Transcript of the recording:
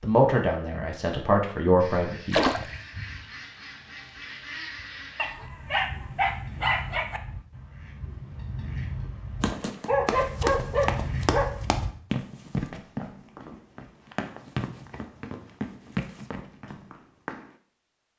The motor down there I set apart for your private use.